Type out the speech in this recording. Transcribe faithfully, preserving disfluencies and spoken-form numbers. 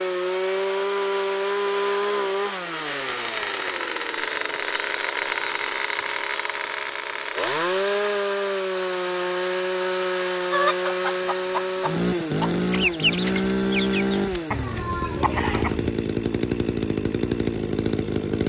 (no speech)